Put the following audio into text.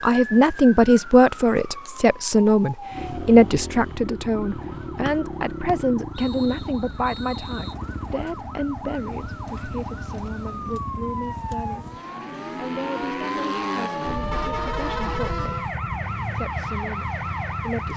"I have nothing but his word for it," said Sir Norman, in a distracted tone, "and at present can do nothing but bide my time." "Dead and buried," repeated Sir Norman, with gloomy sternness. "And there will be some one else come into his possession shortly," said Sir Norman, in a